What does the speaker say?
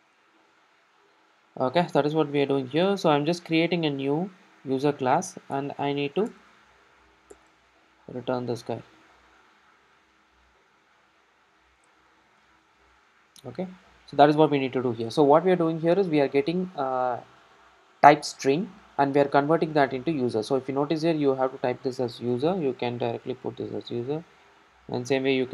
Okay, that is what we are doing here. So I'm just creating a new user class and I need to return this guy. Okay, so that is what we need to do here. So what we are doing here is we are getting type string and we are converting that into user. So if you notice here, you have to type this as user. You can directly put this as user, and same way you can